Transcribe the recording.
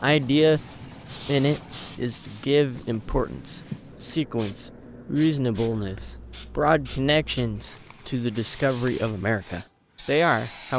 idea in it is to give importance, sequence, reasonableness, broad connections to the discovery of America. They are,